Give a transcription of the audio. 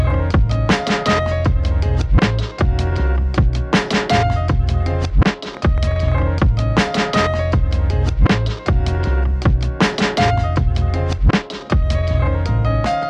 (no speech)